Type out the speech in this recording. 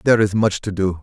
There is much to do.